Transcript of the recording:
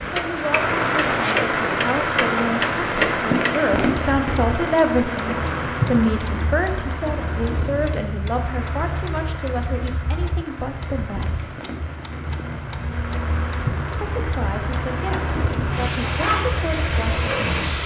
So he walked into the back of his house where no supper was served, found fault with everything. The meat was burnt, he said, ill served, and he loved her far too much to let her eat anything but the best. For surprise, he said yes, but he kept the sort of glass that he had.